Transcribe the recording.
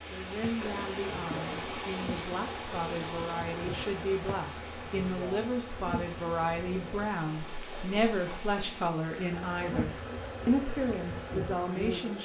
And then down the eyes, in the black spotted variety should be black. In the liver spotted variety, brown. Never flesh color in either. In appearance, the Dalmatian